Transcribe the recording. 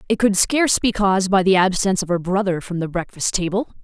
It could scarce be caused by the absence of her brother from the breakfast table.